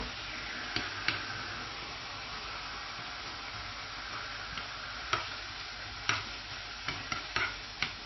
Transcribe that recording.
(no speech)